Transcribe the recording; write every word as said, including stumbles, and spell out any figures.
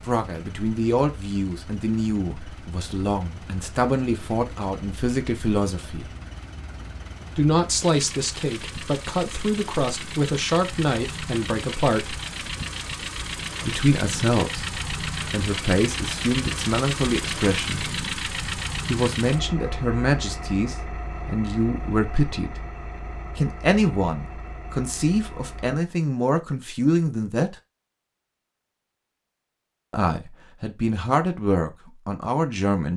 struggle between the old views and the new was long and stubbornly fought out in physical philosophy. Do not slice this cake, but cut through the crust with a sharp knife and break apart. Between ourselves, and her face assumed its melancholy expression. He was mentioned at Her Majesty's, and you were pitied. Can anyone conceive of anything more confusing than that? I had been hard at work on our German